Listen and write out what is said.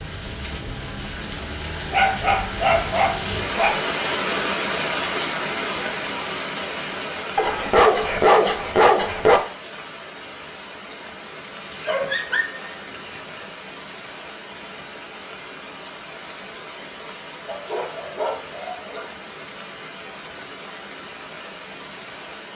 (no speech)